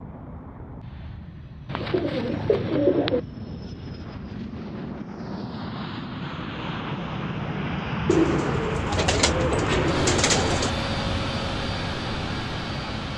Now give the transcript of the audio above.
(no speech)